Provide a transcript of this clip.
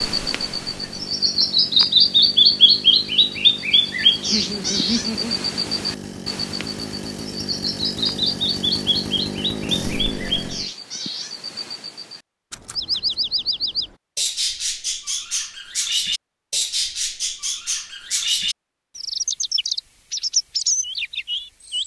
(no speech)